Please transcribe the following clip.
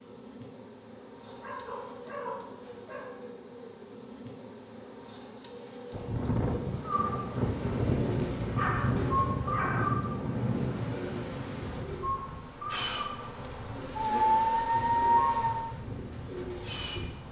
(no speech)